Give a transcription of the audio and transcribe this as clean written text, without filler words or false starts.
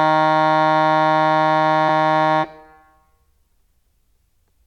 (no speech)